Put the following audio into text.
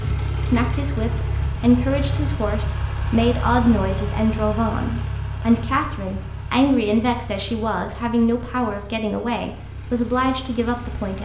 smacked his whip, encouraged his horse, made odd noises, and drove on. And Catherine, angry and vexed as she was, having no power of getting away, was obliged to give up the point